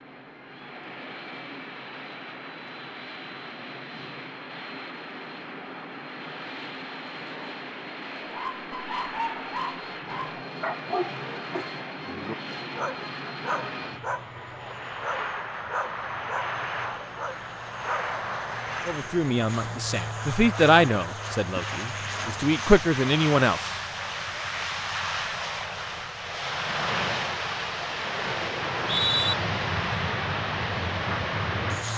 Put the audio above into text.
Overthrew me on the sand. The feat that I know, said Loki, is to eat quicker than anyone else.